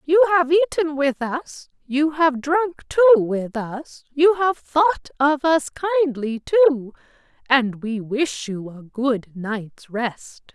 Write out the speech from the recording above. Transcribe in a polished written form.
You have eaten with us. You have drunk too with us. You have thought of us kindly too, and we wish you a good night's rest."